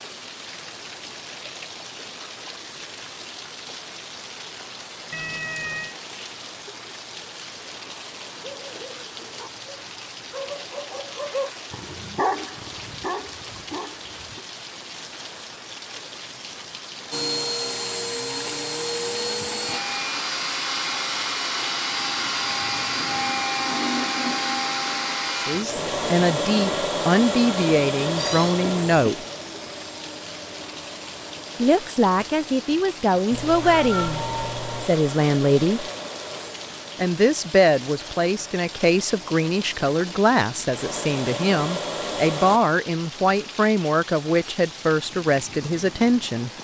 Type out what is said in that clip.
And a deep, undeviating, droning note. "Looks like as if he was going to a wedding," said his landlady. And this bed was placed in a case of greenish-colored glass, as it seemed to him, a bar in the white framework of which had first arrested his attention.